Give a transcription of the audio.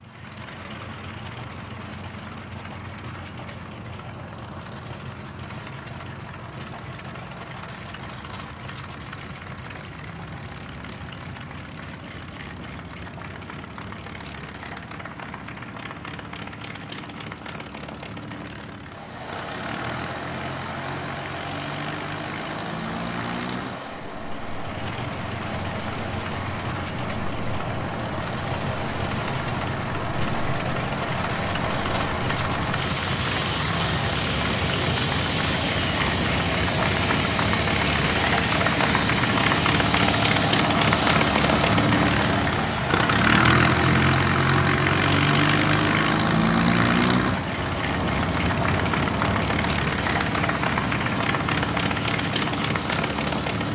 (no speech)